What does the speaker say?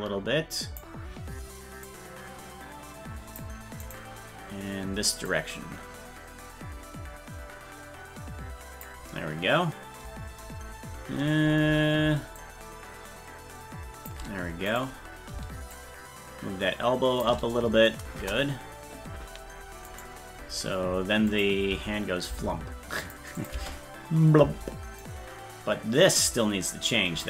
a little bit. In this direction. There we go. There we go. Move that elbow up a little bit. Good. So then the hand goes flump. Blump. But this still needs to change, though.